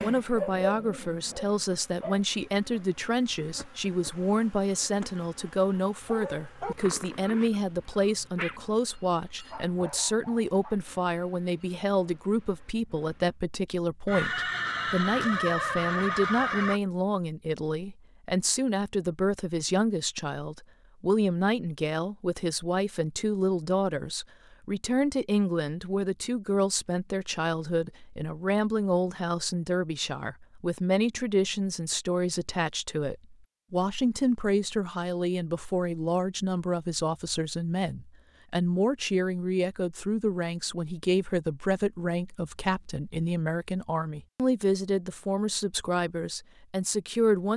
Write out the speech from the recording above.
One of her biographers tells us that when she entered the trenches, she was warned by a sentinel to go no further because the enemy had the place under close watch and would certainly open fire when they beheld a group of people at that particular point. The Nightingale family did not remain long in Italy, and soon after the birth of his youngest child, William Nightingale, with his wife and 2 little daughters, returned to England, where the 2 girls spent their childhood in a rambling old house in Derbyshire, with many traditions and stories attached to it. Washington praised her highly and before a large number of his officers and men, and more cheering re-echoed through the ranks when he gave her the brevet rank of captain in the American Army. He visited the former subscribers and secured